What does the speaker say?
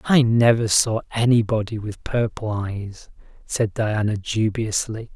"I never saw anybody with purple eyes," said Diana dubiously.